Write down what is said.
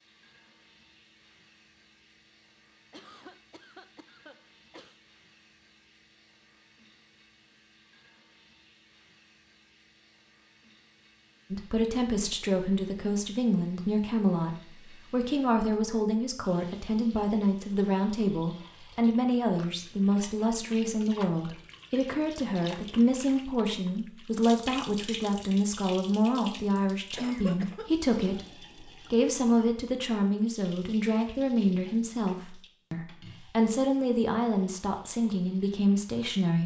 But a tempest drove him to the coast of England, near Camelot, where King Arthur was holding his court, attended by the Knights of the Round Table and many others, the most illustrious in the world. It occurred to her that the missing portion was like that which was left in the skull of Moraunt, the Irish champion. He took it, gave some of it to the charming Isoude, and drank the remainder himself. And suddenly the island stopped sinking and became stationary.